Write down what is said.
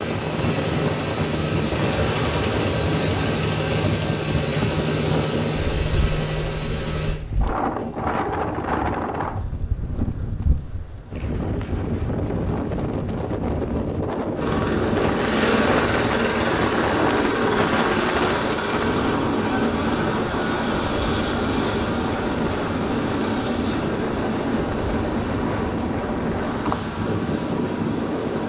(no speech)